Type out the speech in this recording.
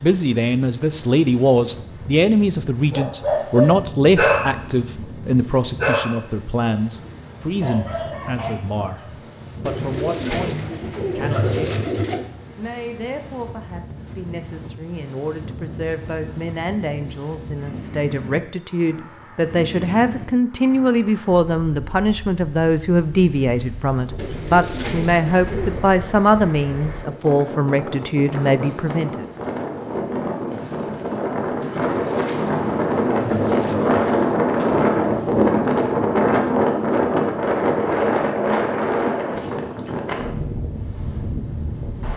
Busy then as this lady was, the enemies of the regent were not less active in the prosecution of their plans. Treason, answered Mar. But from what point can it take? May therefore perhaps be necessary, in order to preserve both men and angels in a state of rectitude, that they should have continually before them the punishment of those who have deviated from it. But we may hope that by some other means a fall from rectitude may be prevented.